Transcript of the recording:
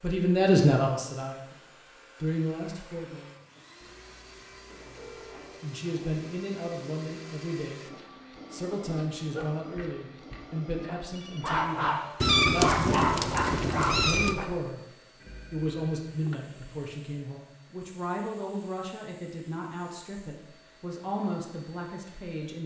But even that is not all Sadaya. During the last fortnight, and she has been in and out of London every day. Several times she has gone out early and been absent until evening. Last night, it was almost midnight before she came home. Which rivaled old Russia if it did not outstrip it, was almost the blackest page in